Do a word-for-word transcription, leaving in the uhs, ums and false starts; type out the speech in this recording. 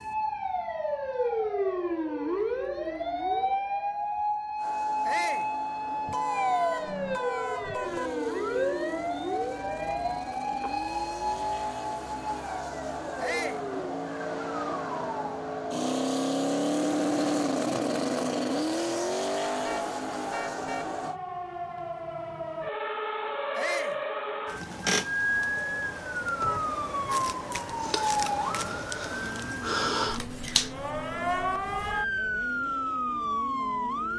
(no speech)